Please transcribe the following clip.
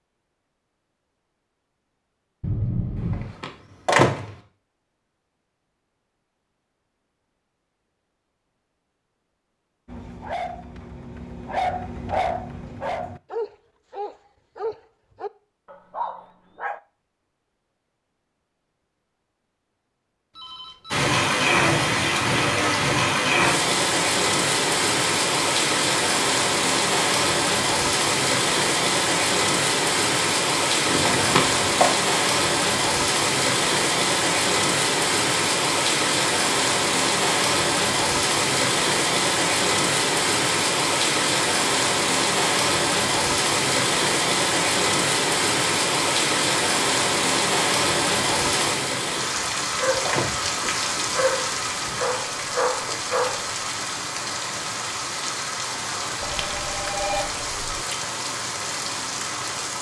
(no speech)